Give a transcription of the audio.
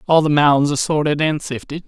all the mounds are sorted and sifted.